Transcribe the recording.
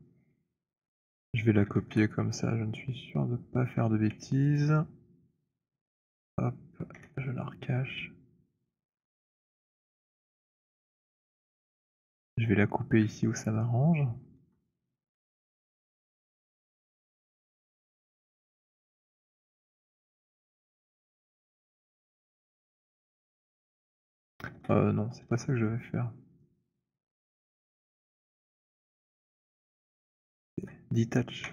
Je vais la copier comme ça, je ne suis sûr de ne pas faire de bêtises. Hop, je la recache. Je vais la couper ici où ça m'arrange. Non, c'est pas ça que je vais faire. Detach.